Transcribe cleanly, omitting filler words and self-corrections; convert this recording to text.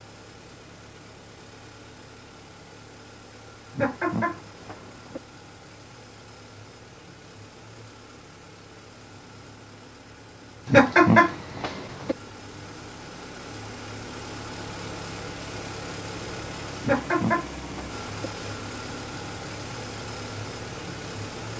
(no speech)